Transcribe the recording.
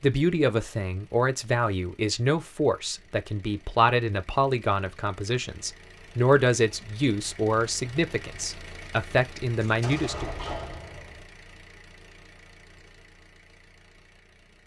The beauty of a thing, or its value, is no force that can be plotted in a polygon of compositions, nor does its use or significance affect in the minutest degree.